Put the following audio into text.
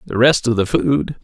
the rest of the food.